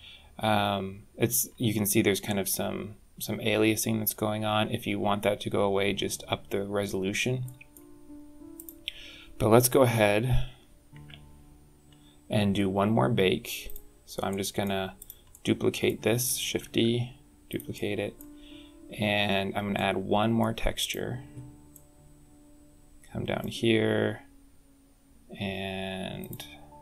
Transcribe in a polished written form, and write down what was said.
You can see there's kind of some aliasing that's going on. If you want that to go away, just up the resolution. But let's go ahead and do one more bake. So I'm just gonna duplicate this, Shift D, duplicate it, and I'm gonna add one more texture. Come down here and